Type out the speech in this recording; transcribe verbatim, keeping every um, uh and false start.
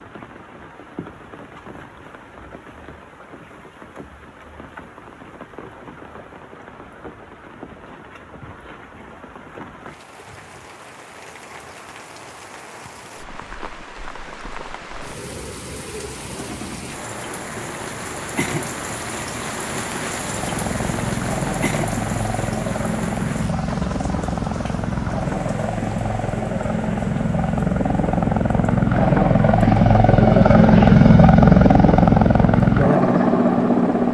(no speech)